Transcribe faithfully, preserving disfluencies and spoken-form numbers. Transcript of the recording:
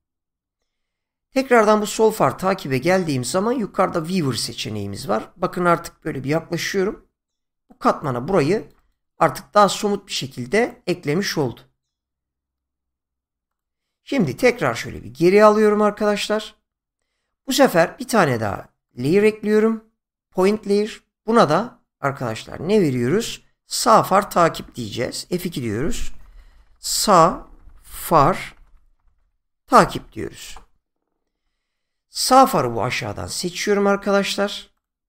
Tekrardan bu sol far takibe geldiğim zaman yukarıda Viewer seçeneğimiz var. Bakın artık böyle bir yaklaşıyorum. Bu katmana burayı artık daha somut bir şekilde eklemiş oldu. Şimdi tekrar şöyle bir geri alıyorum arkadaşlar. Bu sefer bir tane daha layer ekliyorum. Point layer. Buna da arkadaşlar ne veriyoruz? Sağ far takip diyeceğiz. F iki diyoruz. Sağ far takip diyoruz. Sağ farı bu aşağıdan seçiyorum arkadaşlar.